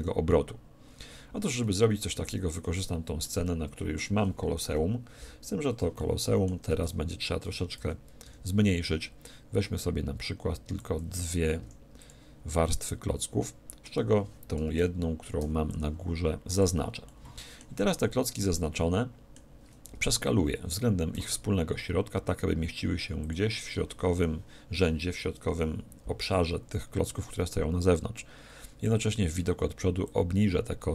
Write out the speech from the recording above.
tego obrotu. Otóż, żeby zrobić coś takiego, wykorzystam tą scenę, na której już mam koloseum, z tym, że to koloseum teraz będzie trzeba troszeczkę zmniejszyć. Weźmy sobie na przykład tylko 2 warstwy klocków, z czego tą jedną, którą mam na górze, zaznaczę. I teraz te klocki zaznaczone przeskaluję względem ich wspólnego środka, tak aby mieściły się gdzieś w środkowym rzędzie, w środkowym obszarze tych klocków, które stoją na zewnątrz. Jednocześnie w widoku od przodu obniżę te